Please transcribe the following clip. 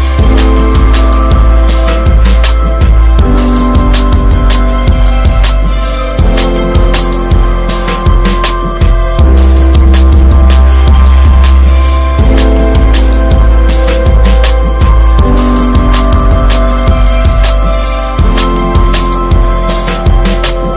(no speech)